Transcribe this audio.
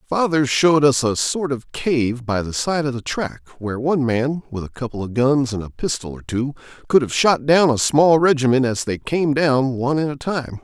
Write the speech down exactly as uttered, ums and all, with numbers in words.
Father showed us a sort of cave by the side of the track where one man, with a couple of guns and a pistol or two, could have shot down a small regiment as they came down one at a time.